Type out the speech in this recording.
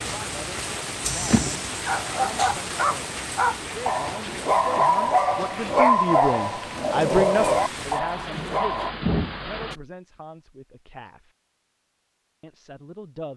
What good thing do you bring? I bring nothing, but it has something to hate. Presents Hans with a calf. Aunt sat a little dove